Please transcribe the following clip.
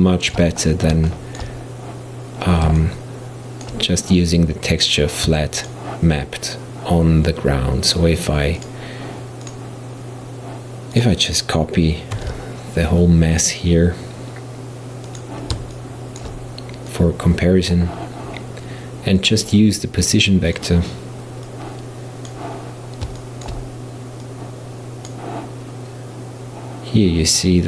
much better than just using the texture flat mapped on the ground. So if I just copy the whole mess here for comparison and just use the position vector, here you see